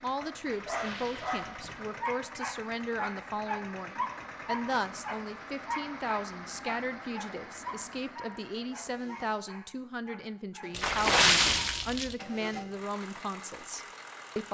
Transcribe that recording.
All the troops in both camps were forced to surrender on the following morning, and thus only 15,000 scattered fugitives escaped of the 87,200 infantry and cavalry under the command of the Roman consuls.